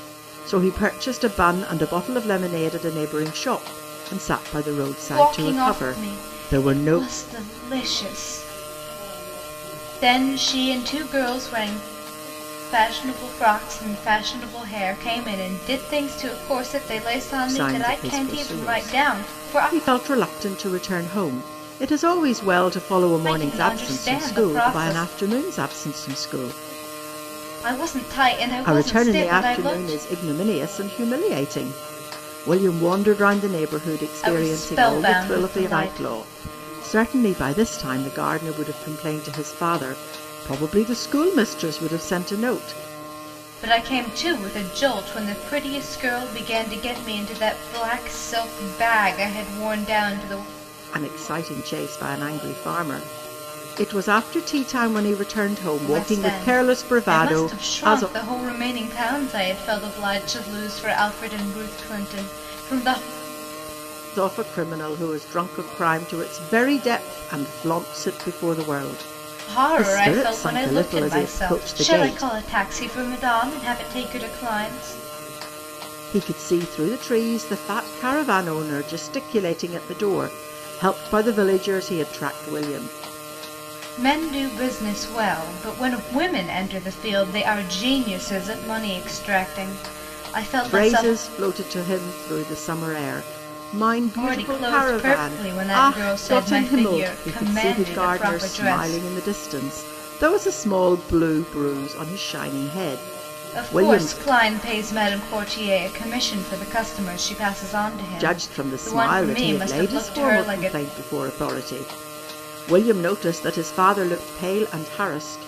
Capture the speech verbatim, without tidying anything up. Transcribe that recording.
So he purchased a bun and a bottle of lemonade at a neighbouring shop and sat by the roadside Walking to recover. Off me there were no... was delicious. Then she and two girls wearing fashionable frocks and fashionable hair came in and did things to a corset they laced on me that I can't even write down. For I he felt reluctant to return home. It is always well to follow a morning's absence from school by an afternoon's absence from school. I wasn't tight and I a wasn't return in the afternoon is ignominious and humiliating. William wandered round the neighbourhood experiencing all the thrill of the outlaw. Certainly by this time the gardener would have complained to his father. Probably the schoolmistress would have sent a note. But I came to with a jolt when the prettiest girl began to get me into that black silk bag I had worn down to the... An exciting chase by an angry farmer. It was after tea time when he returned home, walking with careless bravado. I must have shrunk as the whole remaining pounds I had felt obliged to lose for Alfred and Ruth Clinton from the... off a criminal who has drunk of crime to its very depth and flaunts it before the world. Horror I felt when I looked at myself. Shall I call a taxi for Madame and have it take her to Klein's? He could see through the trees the fat caravan owner gesticulating at the door, helped by the villagers he had tracked William. Men do business well, but when women enter the field they are geniuses at money extracting. I felt Phrases myself... floated to him through the summer air. Mine beautiful caravan, when that ah, girl said my figure he could see the gardener smiling in the distance. There was a small blue bruise on his shining head. Of Williams, course, Klein pays Madame Courtier a commission for the customers she passes on to him. Judged from the, the smile that he had laid his formal like complaint before authority. William noticed that his father looked pale and harassed.